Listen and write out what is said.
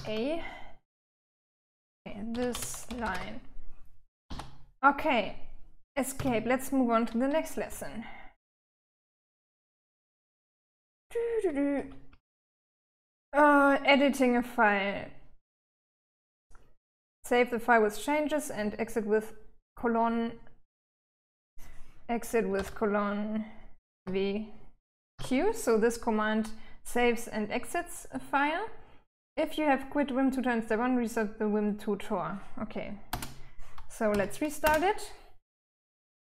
A. Okay, this line. Okay, escape. Let's move on to the next lesson. Editing a file. Save the file with changes and exit with colon VQ. So this command saves and exits a file. If you have quit Vim tutor in step 1, restart the Vim tutor. Okay, so let's restart it.